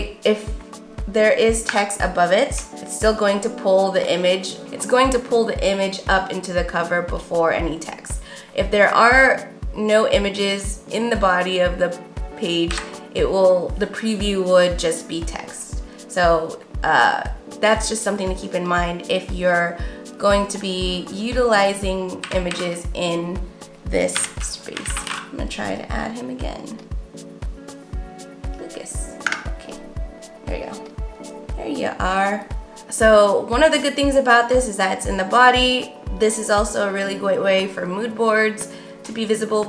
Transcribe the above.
If there is text above it, it's still going to pull the image. It's going to pull the image up into the cover before any text. If there are no images in the body of the page, the preview would just be text. So that's just something to keep in mind if you're going to be utilizing images in this space. I'm gonna try to add him again. Lucas. Okay, there you go. There you are. So one of the good things about this is that it's in the body. This is also a really great way for mood boards to be visible.